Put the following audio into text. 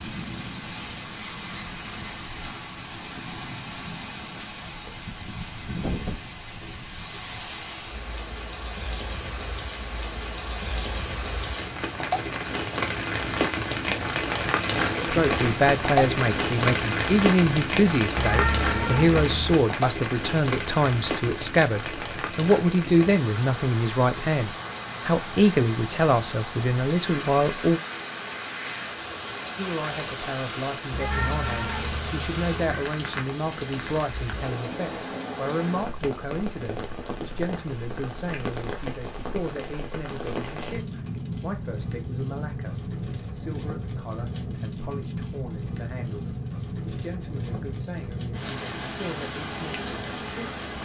Hopefully bad players make be making. Even in his busiest day, the hero's sword must have returned at times to its scabbard, and what would he do then with nothing in his right hand? How eagerly we tell ourselves that in a little while all... If you or I had the power of life and death in our hands, we should no doubt arrange some remarkably bright and telling effects. By a remarkable coincidence, this gentleman had been saying only a few days before that he had never got in a ship. My first stick was a Malacca, silver at the collar and polished horn at the handle. This gentleman had been saying only a few days before that he had never got in a ship.